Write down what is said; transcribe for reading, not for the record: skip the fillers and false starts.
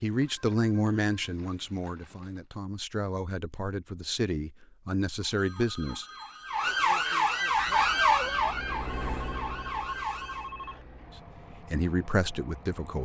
He reached the Langmore mansion once more to find that Thomas Strello had departed for the city on necessary business. And he repressed it with difficulty.